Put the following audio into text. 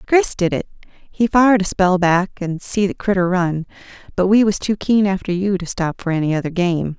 Chris did it. He fired a spell back and see the critter run, but we was too keen after you to stop for any other game.